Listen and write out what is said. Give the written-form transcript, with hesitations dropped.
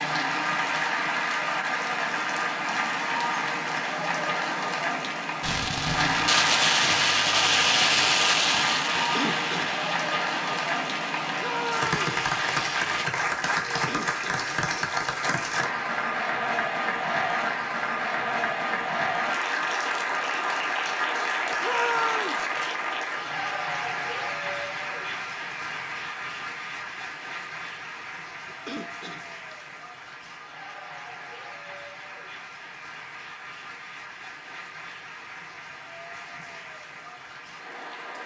(no speech)